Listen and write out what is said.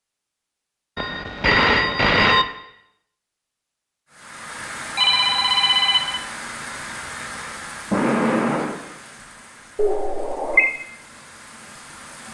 (no speech)